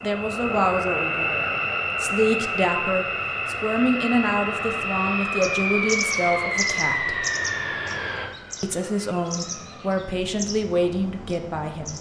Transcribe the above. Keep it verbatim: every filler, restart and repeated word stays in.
There was the Wowzer Eagle, sleek, dapper, squirming in and out of the throng with the agility and stealth of a cat. It's as his own, were patiently waiting to get by him.